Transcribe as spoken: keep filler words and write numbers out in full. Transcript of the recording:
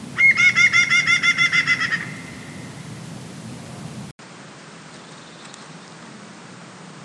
(no speech)